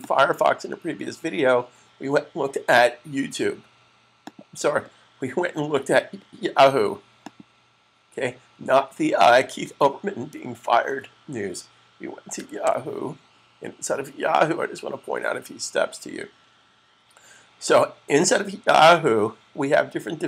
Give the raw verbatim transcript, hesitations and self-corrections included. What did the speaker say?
Firefox in a previous video, we went and looked at YouTube. Sorry, we went and looked at Yahoo. Okay, not the uh, Keith Olbermann being fired news. We went to Yahoo. And inside of Yahoo, I just want to point out a few steps to you. So inside of Yahoo, we have different